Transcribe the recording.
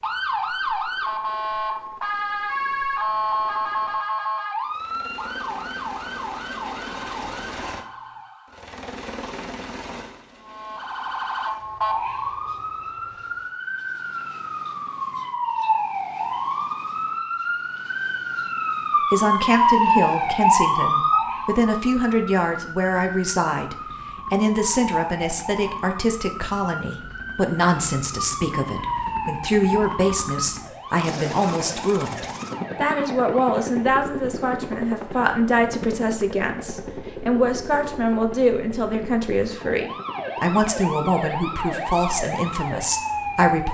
is on Campden Hill, Kensington, within a few hundred yards where I reside, and in the center of an aesthetic artistic colony. What nonsense to speak of it, when through your baseness I have been almost ruined. That is what Wallace and thousands of Scotchmen have fought and died to protest against, and what Scotchmen will do until their country is free. I once knew a woman who proved false and infamous. I reply